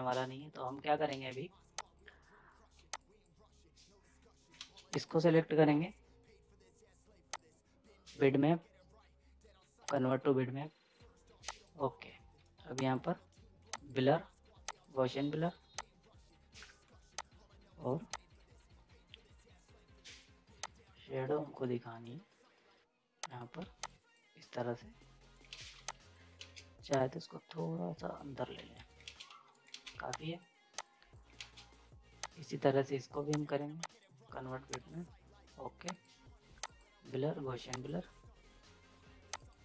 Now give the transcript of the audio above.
वाला नहीं है, तो हम क्या करेंगे अभी इसको सेलेक्ट करेंगे, bit map, convert two bit map. Okay, अब यहाँ पर ब्लर, गॉसियन ब्लर और शेडो हमको दिखानी है यहाँ पर इस तरह से। चाहे तो इसको थोड़ा सा अंदर ले लें, काफ़ी है। इसी तरह से इसको भी हम करेंगे, कन्वर्ट बिट में। Okay, blur, Gaussian blur,